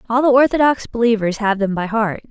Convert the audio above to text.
All the Orthodox believers have them by heart.